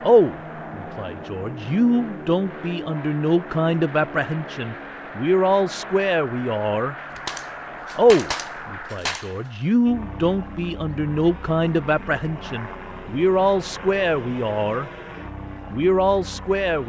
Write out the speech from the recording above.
"Oh," replied George, "you don't be under no kind of apprehension. We're all square, we are." "Oh," replied George, "you don't be under no kind of apprehension. We're all square, we are. We're all square,